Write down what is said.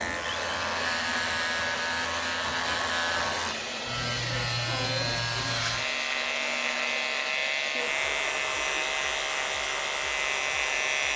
It's called